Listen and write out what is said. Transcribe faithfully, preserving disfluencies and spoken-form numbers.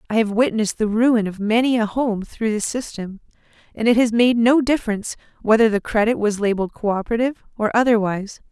I have witnessed the ruin of many a home through this system, and it has made no difference whether the credit was labeled cooperative or otherwise.